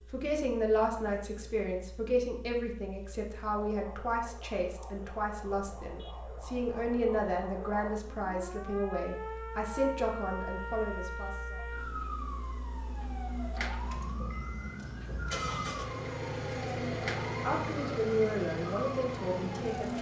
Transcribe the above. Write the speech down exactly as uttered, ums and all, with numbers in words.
Forgetting the last night's experience, forgetting everything except how we had twice chased and twice lost them, seeing only another and the grandest prize slipping away, I sent Jocond and followed as fast as I could. Afterwards, when we were alone, one of them told me he had